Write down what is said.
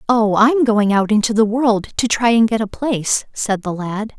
"Oh, I'm going out into the world to try and get a place," said the lad.